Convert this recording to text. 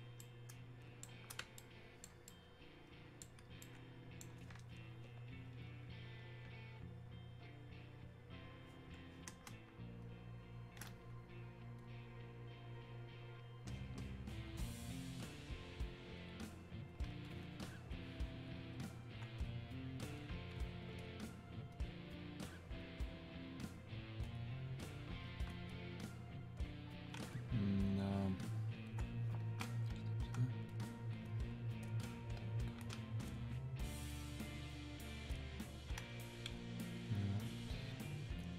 (no speech)